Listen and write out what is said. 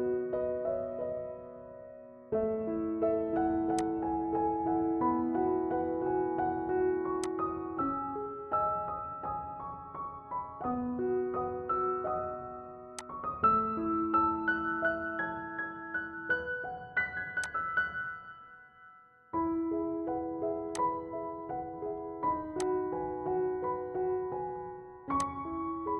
(no speech)